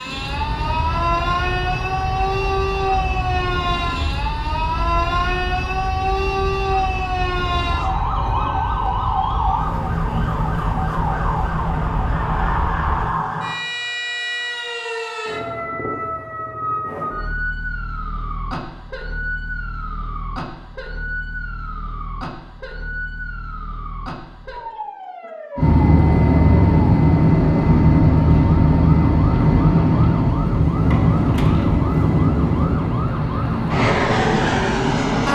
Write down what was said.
(no speech)